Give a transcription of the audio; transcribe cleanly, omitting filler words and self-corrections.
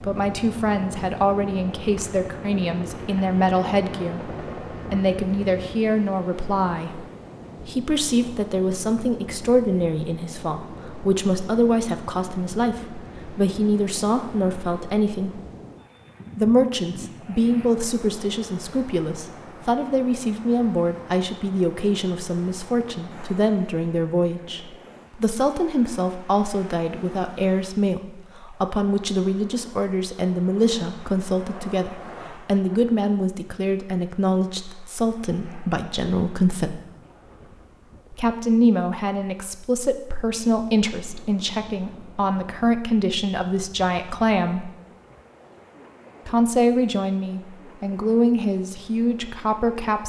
But my two friends had already encased their craniums in their metal headgear, and they could neither hear nor reply. He perceived that there was something extraordinary in his fall, which must otherwise have cost him his life, but he neither saw nor felt anything. The merchants, being both superstitious and scrupulous, thought if they received me on board, I should be the occasion of some misfortune to them during their voyage. The Sultan himself also died without heirs male, upon which the religious orders and the militia consulted together, and the good man was declared and acknowledged Sultan by general consent. Captain Nemo had an explicit personal interest in checking on the current condition of this giant clam. Conseil rejoined me, and gluing his huge copper-capped